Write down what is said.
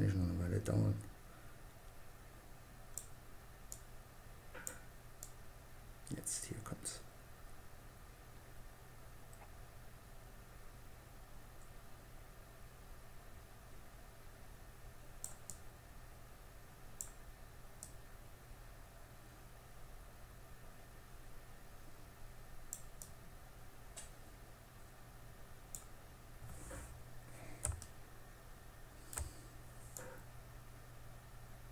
Non va letteralmente. Jetzt hier kommt's.